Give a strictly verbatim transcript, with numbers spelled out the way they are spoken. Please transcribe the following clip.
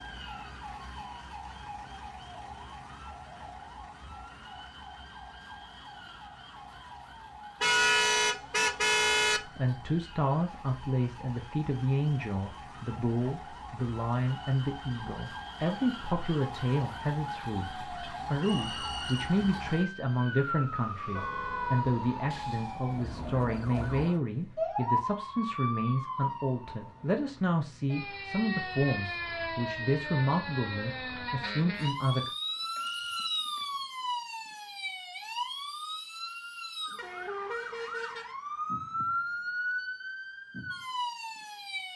And two stars are placed at the feet of the angel, the bull, the lion, and the eagle. Every popular tale has its root, a root which may be traced among different countries, and though the accidents of this story may vary, yet the substance remains unaltered. Let us now see some of the forms which this remarkable myth assumed in other countries.